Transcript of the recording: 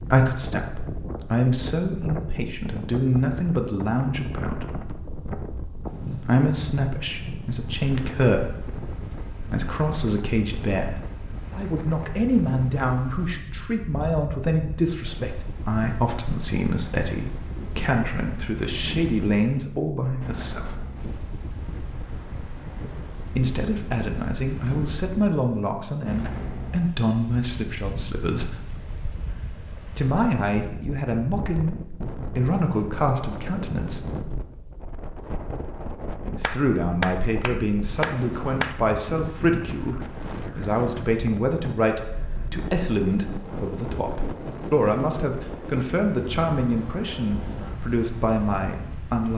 I could stop. I am so impatient of doing nothing but lounge about. I am as snappish as a chained cur, as cross as a caged bear. I would knock any man down who should treat my aunt with any disrespect. I often see Miss Letty cantering through the shady lanes all by herself. Instead of adonizing, I will set my long locks on end and don my slipshod slippers. To my eye, you had a mocking, ironical cast of countenance. I threw down my paper, being suddenly quenched by self-ridicule, as I was debating whether to write to Ethelind over the top. Flora must have confirmed the charming impression produced by my unlikely